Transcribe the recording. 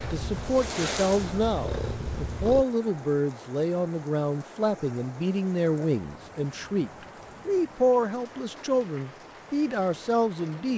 to support yourselves now." The 4 little birds lay on the ground flapping and beating their wings, and shrieked, "We poor helpless children! Feed ourselves indeed!